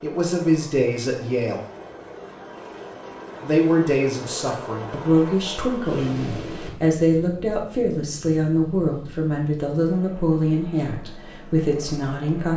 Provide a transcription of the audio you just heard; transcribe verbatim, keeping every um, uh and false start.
It was of his days at Yale. They were days of suffering. A roguish twinkle in them, as they looked out fearlessly on the world from under the little Napoleon hat with its nodding